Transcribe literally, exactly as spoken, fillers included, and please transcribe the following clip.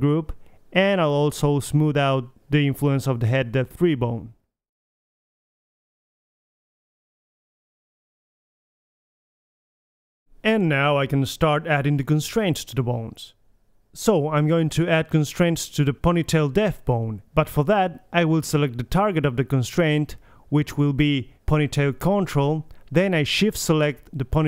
group, and I'll also smooth out the influence of the head depth three bone. And now I can start adding the constraints to the bones. So I'm going to add constraints to the ponytail depth bone, but for that I will select the target of the constraint, which will be ponytail control, then I shift select the ponytail